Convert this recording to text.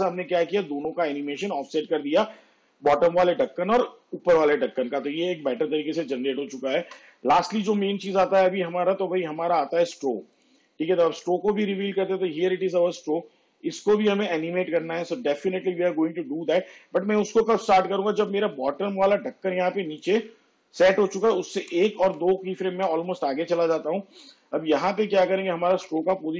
हमने क्या किया, दोनों का एनिमेशन ऑफसेट कर दिया, बॉटम वाले ढक्कन और ऊपर वाले ढक्कन का। तो ये एक बेटर तरीके से जनरेट हो चुका है। लास्टली जो मेन चीज आता है अभी हमारा, तो भाई हमारा आता है स्ट्रो। ठीक है, तो अब स्ट्रो को भी रिवील करते हैं। तो हियर इट इज अवर स्ट्रो, इसको भी हमें एनिमेट करना है। So definitely we are going to do that, but मैं उसको कब स्टार्ट करूंगा, जब मेरा बॉटम वाला ढक्कन यहाँ पे नीचे सेट हो चुका है। उससे 1 और 2 की फ्रेम में ऑलमोस्ट आगे चला जाता हूं। अब यहाँ पे क्या करेंगे, हमारा स्ट्रो का